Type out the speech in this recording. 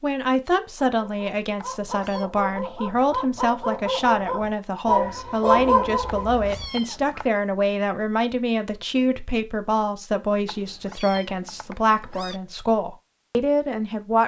When I thumped suddenly against the side of the barn, he hurled himself like a shot at one of the holes, alighting just below it, and stuck there in a way that reminded me of the chewed paper balls that boys used to throw against the blackboard in school. And had watched